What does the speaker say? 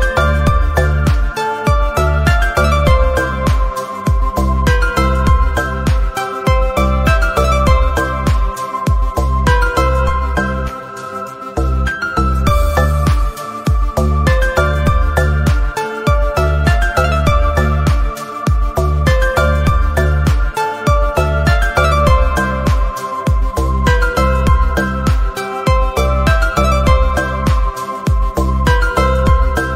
(no speech)